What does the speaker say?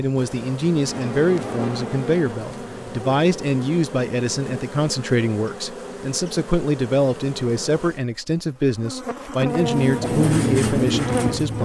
item was the ingenious and varied forms of conveyor belt, devised and used by Edison at the concentrating works, and subsequently developed into a separate and extensive business by an engineer to whom he gave permission to use his plant.